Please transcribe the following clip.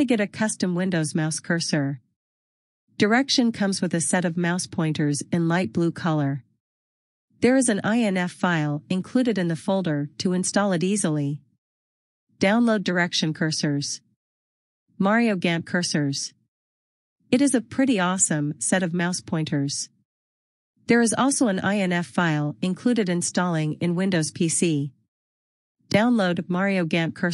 To get a custom Windows mouse cursor. Direction comes with a set of mouse pointers in light blue color. There is an INF file included in the folder to install it easily. Download direction cursors. Mario Gantt cursors. It is a pretty awesome set of mouse pointers. There is also an INF file included installing in Windows PC. Download Mario Gantt cursor.